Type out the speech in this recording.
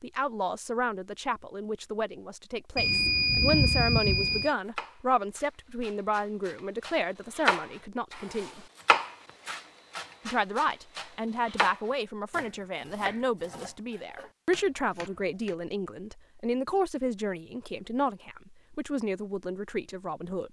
The outlaws surrounded the chapel in which the wedding was to take place, and when the ceremony was begun, Robin stepped between the bride and groom and declared that the ceremony could not continue. He tried the right, and had to back away from a furniture van that had no business to be there. Richard travelled a great deal in England, and in the course of his journeying came to Nottingham, which was near the woodland retreat of Robin Hood.